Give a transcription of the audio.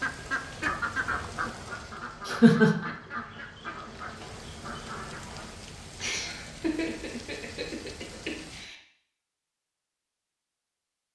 (no speech)